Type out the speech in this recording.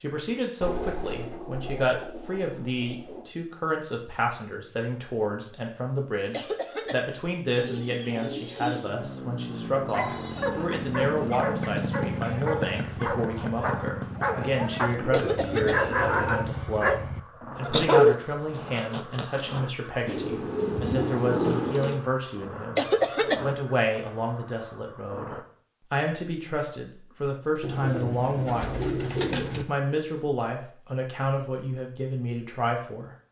She proceeded so quickly when she got free of the two currents of passengers setting towards and from the bridge that between this and the advance she had of us when she struck off, we were in the narrow waterside street by Millbank before we came up with her. Again she repressed the tears that began to flow, and putting out her trembling hand and touching Mr. Peggotty, as if there was some healing virtue in him, went away along the desolate road. I am to be trusted, for the first time in a long while, with my miserable life on account of what you have given me to try for.